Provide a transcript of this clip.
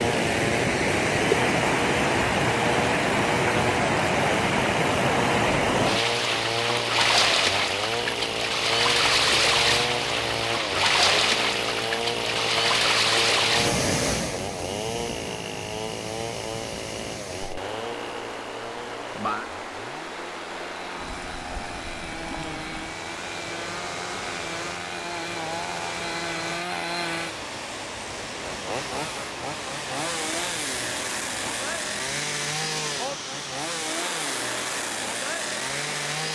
(no speech)